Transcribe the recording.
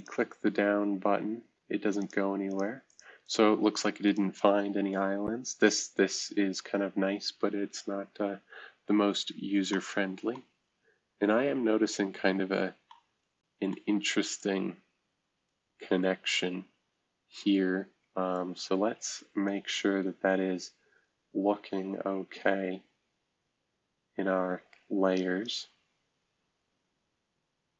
click the down button, it doesn't go anywhere. So it looks like it didn't find any islands. This is kind of nice, but it's not the most user-friendly. And I am noticing kind of an interesting connection here. So let's make sure that that is looking okay in our layers.